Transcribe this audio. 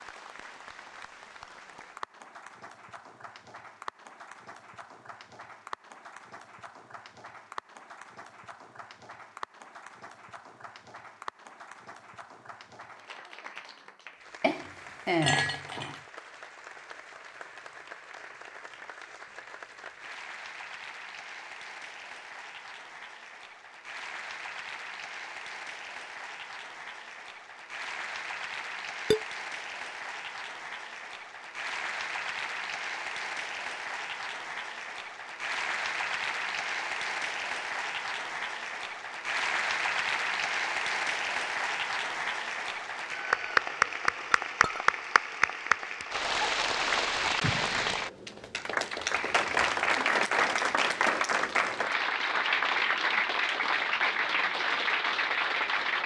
Evet.